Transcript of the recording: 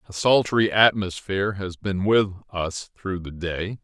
A sultry atmosphere has been with us through the day.